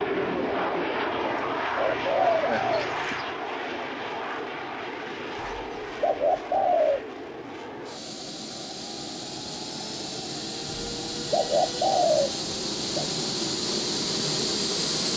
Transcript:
(no speech)